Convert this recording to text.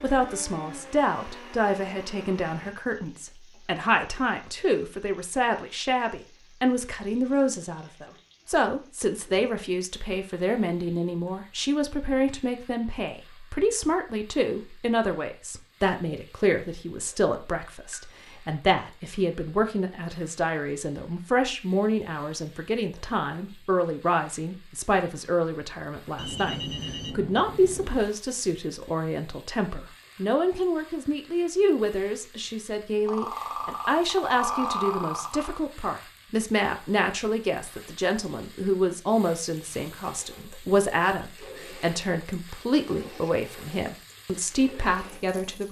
Without the smallest doubt, Diva had taken down her curtains. At high time, too, for they were sadly shabby, and was cutting the roses out of them. So, since they refused to pay for their mending anymore, she was preparing to make them pay. Pretty smartly, too, in other ways. That made it clear that he was still at breakfast, and that, if he had been working at his diaries in the fresh morning hours and forgetting the time, early rising, in spite of his early retirement last night, could not be supposed to suit his oriental temper. "No one can work as neatly as you, Withers," she said gaily, "and I shall ask you to do the most difficult part." Miss Mapp naturally guessed that the gentleman, who was almost in the same costume, was Adam, and turned completely away from him. The steep path together to the